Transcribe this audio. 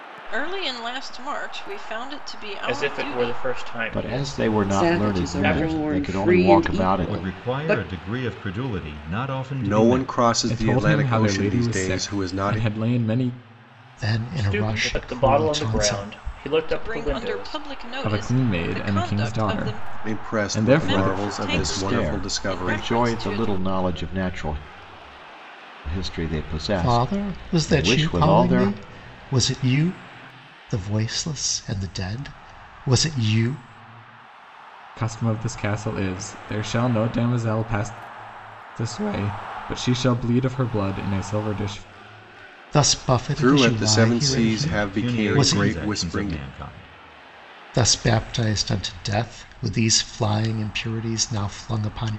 Early in last March, we found it to be our as if it were the first time. But as they were not learned men, they could only walk about it. Would require a degree of credulity not often. No one crosses the Atlantic Ocean these days who is not. Had lain many. Then in a rush, put the bottle on the ground. He looked up the windows of a queen maid and the king's daughter, impressed with the marvels of this wonderful discovery. Enjoyed the little knowledge of natural history they possessed. Father, was that you calling me? Was it you? The voiceless and the dead? Was it you? Custom of this castle is, there shall no damosel pass this way, but she shall bleed of her blood in a silver dish. Thus buffeted through it the seven seas have become a great whispering. Thus baptized unto death, with these flying impurities now flung upon you.